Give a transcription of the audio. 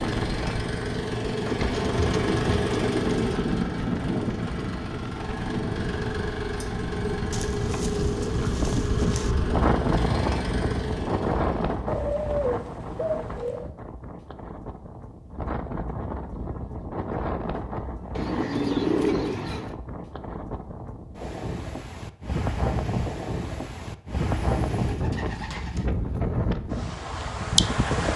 (no speech)